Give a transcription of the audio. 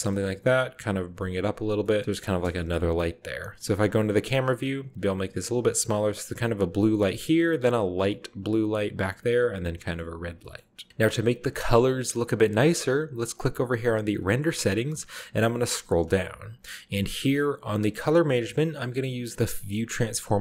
something like that, kind of bring it up a little bit. There's kind of like another light there. So if I go into the camera view, maybe I'll make this a little bit smaller. So kind of a blue light here, then a light blue light back there, and then kind of a red light. Now to make the colors look a bit nicer, let's click over here on the render settings, and I'm going to scroll down. And here on the color management, I'm going to use the view transform